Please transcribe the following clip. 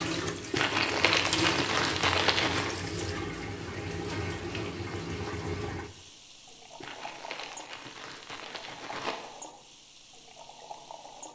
(no speech)